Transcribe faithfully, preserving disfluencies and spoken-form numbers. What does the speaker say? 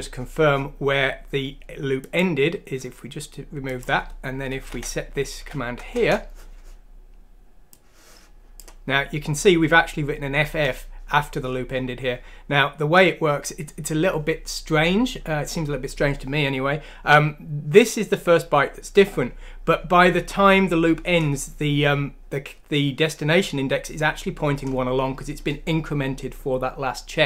Just confirm where the loop ended is if we just remove that, and then if we set this command here, now you can see we've actually written an F F after the loop ended here. Now the way it works, it, it's a little bit strange. Uh, it seems a little bit strange to me anyway. Um, this is the first byte that's different, but by the time the loop ends, the um, the, the destination index is actually pointing one along because it's been incremented for that last check.